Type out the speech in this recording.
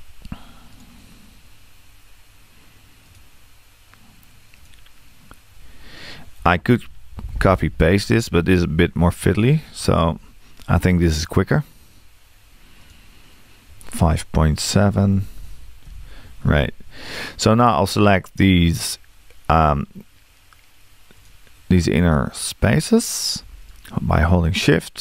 I could copy paste this, but this is a bit more fiddly, so I think this is quicker. 5.7, right? So now I'll select these inner spaces by holding Shift.